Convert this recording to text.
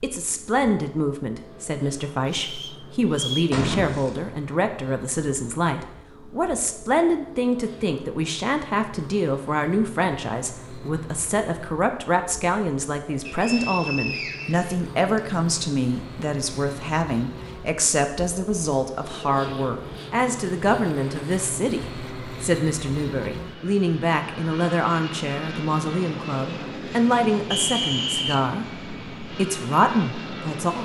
"It's a splendid movement," said Mr. Fyshe. He was a leading shareholder and director of the Citizens Light. "What a splendid thing to think that we shan't have to deal for our new franchise with a set of corrupt rapscallions like these present aldermen." "Nothing ever comes to me that is worth having, except as the result of hard work." "As to the government of this city," said Mr. Newberry, leaning back in a leather armchair at the Mausoleum Club and lighting a second cigar, "it's rotten, that's all."